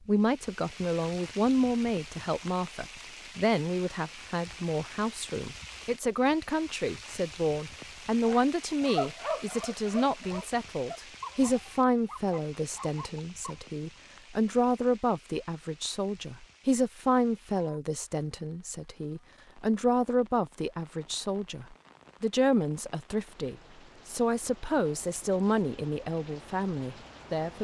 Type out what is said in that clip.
We might have gotten along with one more maid to help Martha. Then we would have had more house room. "It's a grand country," said Vaughan, "and the wonder to me is that it has not been settled." "He's a fine fellow, this Denton," said he, "and rather above the average soldier." "He's a fine fellow, this Denton," said he, "and rather above the average soldier. The Germans are thrifty, so I suppose there's still money in the Elwell family. There for